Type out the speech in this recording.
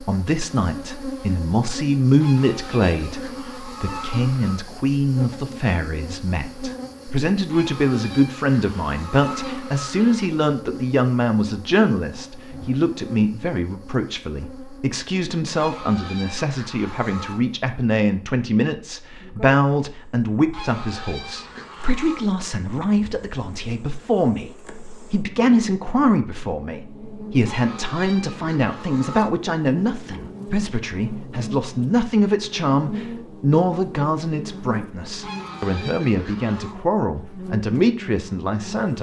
On this night, in mossy moonlit glade, the king and queen of the fairies met. Presented Rouletabille as a good friend of mine, but as soon as he learnt that the young man was a journalist, he looked at me very reproachfully, excused himself under the necessity of having to reach Epinay in 20 minutes, bowed and whipped up his horse. Frederic Larsan arrived at the Glantier before me. He began his inquiry before me. He has had time to find out things about which I know nothing. Presbytery has lost nothing of its charm, nor the garden its brightness. When Hermia began to quarrel, and Demetrius and Lysander